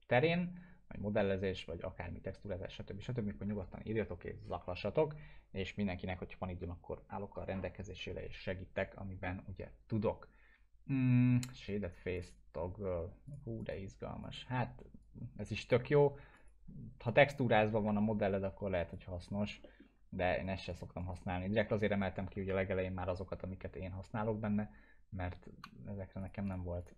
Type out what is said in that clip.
terén, vagy modellezés, vagy akármi textúrázás, stb. Akkor nyugodtan írjatok és zaklassatok, és mindenkinek, hogyha van időm, akkor állok a rendelkezésére és segítek, amiben ugye tudok. Shaded Face Toggle, hú, de izgalmas. Hát ez is tök jó. Ha textúrázva van a modelled, akkor lehet, hogy hasznos, de én ezt sem szoktam használni. Direkt azért emeltem ki ugye a legelején már azokat, amiket én használok benne, mert ezekre nekem nem volt